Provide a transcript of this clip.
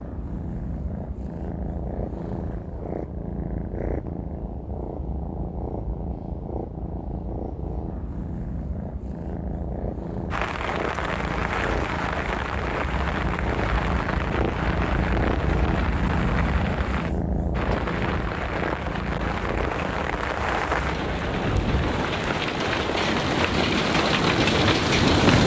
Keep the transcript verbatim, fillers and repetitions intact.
(no speech)